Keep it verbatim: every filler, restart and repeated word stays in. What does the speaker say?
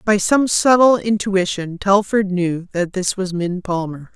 By some subtle intuition, Telford knew that this was Min Palmer.